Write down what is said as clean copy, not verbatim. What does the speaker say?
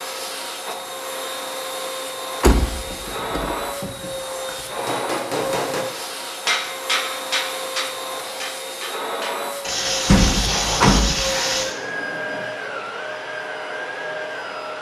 (no speech)